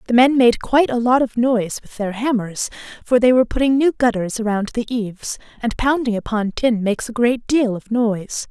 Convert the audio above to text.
The men made quite a lot of noise with their hammers, for they were putting new gutters around the eaves, and pounding upon tin makes a great deal of noise.